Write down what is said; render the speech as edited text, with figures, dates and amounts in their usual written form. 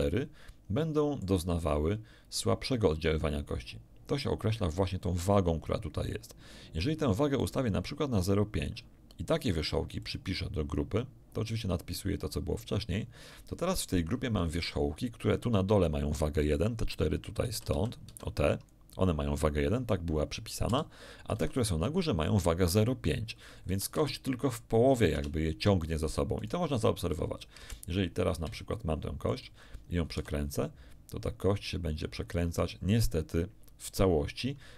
będą doznawały słabszego oddziaływania kości. To się określa właśnie tą wagą, która tutaj jest. Jeżeli tę wagę ustawię na przykład na 0,5 i takie wierzchołki przypiszę do grupy, to oczywiście nadpisuję to, co było wcześniej, to teraz w tej grupie mam wierzchołki, które tu na dole mają wagę 1, te 4 tutaj stąd, o te, one mają wagę 1, tak była przypisana, a te, które są na górze, mają wagę 0,5, więc kość tylko w połowie jakby je ciągnie za sobą i to można zaobserwować. Jeżeli teraz na przykład mam tę kość i ją przekręcę, to ta kość się będzie przekręcać niestety w całości,